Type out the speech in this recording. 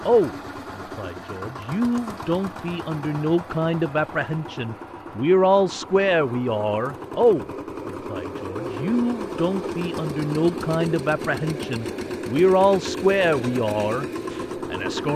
Oh, replied George, you don't be under no kind of apprehension. We're all square, we are. Oh, replied George, you don't be under no kind of apprehension. We're all square, we are. And escort